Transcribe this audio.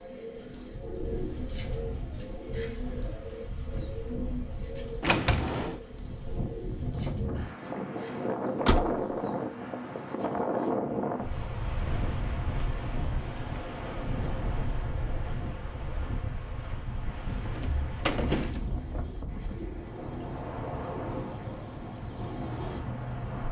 (no speech)